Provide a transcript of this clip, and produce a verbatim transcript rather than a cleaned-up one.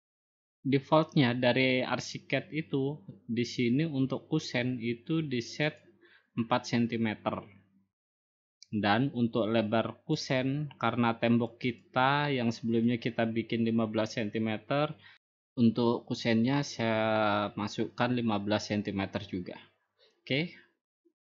defaultnya dari R C C A D itu di sini untuk kusen itu di set empat sentimeter, dan untuk lebar kusen karena tembok kita yang sebelumnya kita bikin lima belas sentimeter, untuk kusennya saya masukkan lima belas sentimeter juga. Oke,